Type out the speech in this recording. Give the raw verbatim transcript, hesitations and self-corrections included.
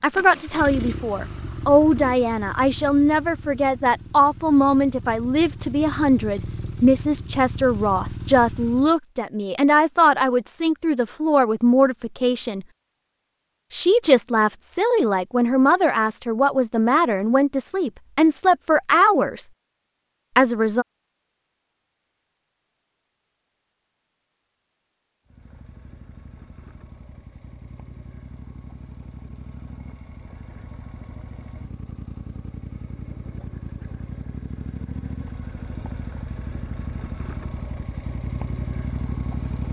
I forgot to tell you before. Oh, Diana, I shall never forget that awful moment if I live to be a hundred. Missus Chester Ross just looked at me, and I thought I would sink through the floor with mortification. She just laughed silly-like when her mother asked her what was the matter and went to sleep, and slept for hours. As a result,